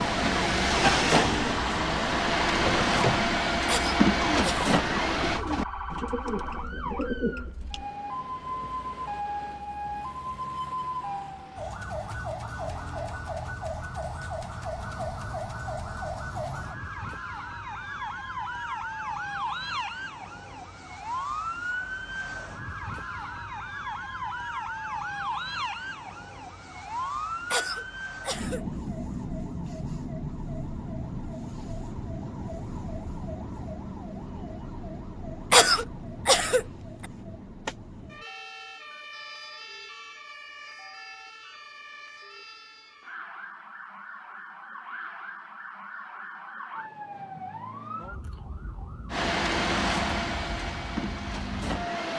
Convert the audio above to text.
(no speech)